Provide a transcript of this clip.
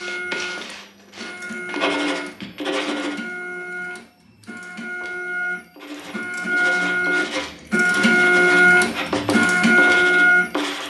(no speech)